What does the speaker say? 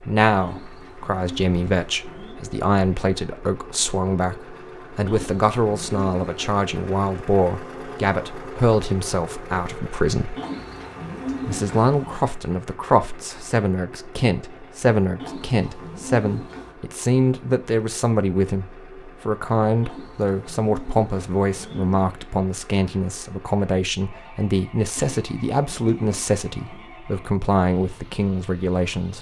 "Now," cries Jamie Vetch, as the iron-plated oak swung back, and with the guttural snarl of a charging wild boar, Gabbett hurled himself out of the prison. Mrs. Lionel Crofton of the Crofts, Sevenoaks, Kent, Sevenoaks, Kent, 7. It seemed that there was somebody with him, for a kind, though somewhat pompous voice remarked upon the scantiness of accommodation and the absolute necessity, of complying with the King's regulations.